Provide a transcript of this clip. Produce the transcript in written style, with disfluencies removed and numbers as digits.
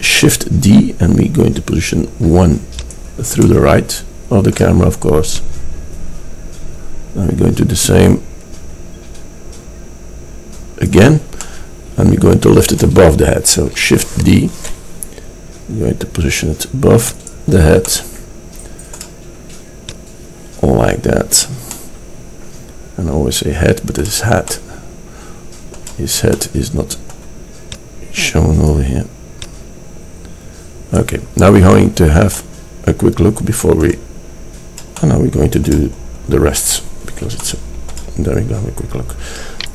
Shift D, and we go into position 1 through the right of the camera, of course. And we go into the same again, and we're going to lift it above the head. So Shift D, we're going to position it above the head like that. And I always say head, but his head is not shown over here. Okay, now we're going to have a quick look before we, and now we're going to do the rests, because it's there we go, have a quick look.